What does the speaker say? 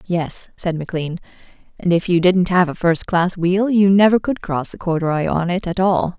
"Yes," said McLean, "and if you didn't have a first-class wheel, you never could cross the corduroy on it at all."